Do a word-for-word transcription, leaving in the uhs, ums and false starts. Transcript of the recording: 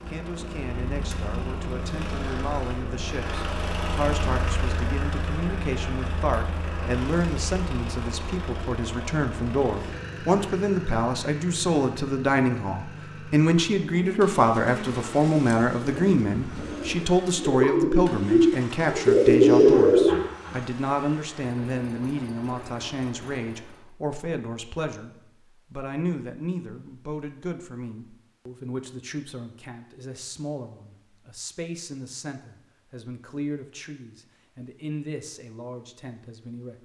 Cantos Can and X-Star were to attempt a remodeling of the ships. Aristarchus was to get into communication with Thark and learn the sentiments of his people toward his return from Dor. Once within the palace, I drew Sola to the dining hall, and when she had greeted her father after the formal manner of the Green Men, she told the story of the pilgrimage and capture of Dejah Thoris. I did not understand then the meaning of Ma Ta-Shang's rage or Feodor's pleasure, but I knew that neither boded good for me. In which the troops are encamped is a smaller one. A space in the center has been cleared of trees, and in this a large tent has been erected.